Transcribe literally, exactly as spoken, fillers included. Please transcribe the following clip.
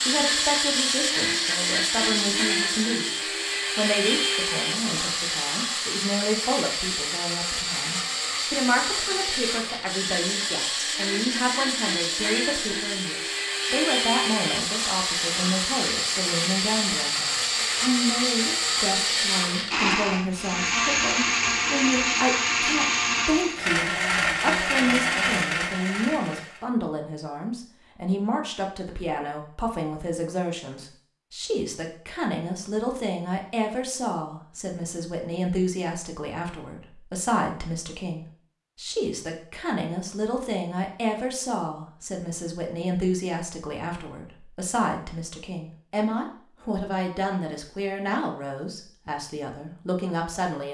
He had expected resistance, and they were stubborn refusers to move. When they reached the corner and took the town, it was nearly full of people going up to town. He had marked upon a paper for everybody's guest, and we have one hundred buried the paper in here. They were at that moment just opposite the notorious saloon in Downborough. "I know," gasped Molly, controlling herself. "But then, then you, I can't thank you." Up came Miss King with an enormous bundle in his arms, and he marched up to the piano, puffing with his exertions. "She's the cunningest little thing I ever saw," said Missus Whitney enthusiastically afterward, aside to Mister King. "She's the cunningest little thing I ever saw," said Missus Whitney enthusiastically afterward, aside to Mister King. "Am I? What have I done that is queer now, Rose?" asked the other, looking up suddenly